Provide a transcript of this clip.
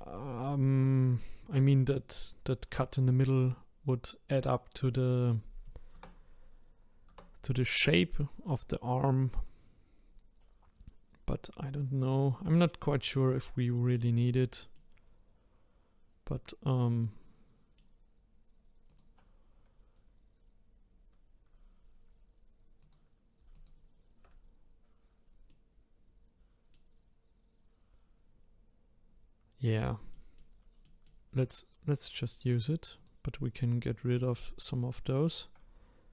I mean that cut in the middle would add up to the shape of the arm, but I don't know. I'm not quite sure if we really need it, but yeah, let's just use it, but we can get rid of some of those.